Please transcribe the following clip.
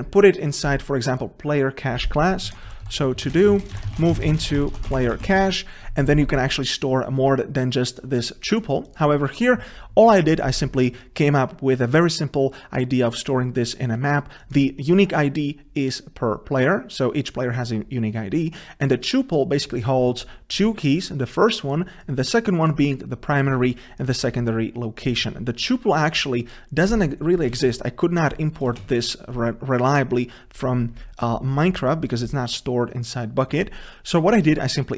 put it inside, for example, player cache class. So to do, move into player cache, and then you can actually store more than just this tuple. However, here, all I did, I simply came up with a very simple idea of storing this in a map. The unique ID is per player, so each player has a unique ID, and the tuple basically holds 2 keys, the first one, and the second one being the primary and the secondary location. The tuple actually doesn't really exist. I could not import this reliably from Minecraft because it's not stored inside Bukkit. So what I did, I simply